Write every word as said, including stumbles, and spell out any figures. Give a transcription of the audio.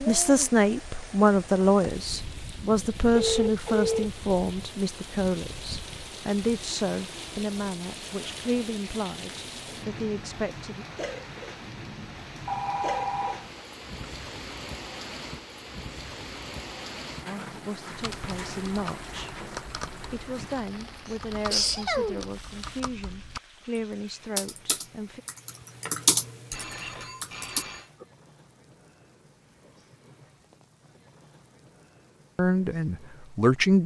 Mister Snape, one of the lawyers, was the person who first informed Mister Collins, and did so in a manner which clearly implied that he expected was to take place in March. It was then, with an air of considerable confusion, clearing his throat and fi and lurching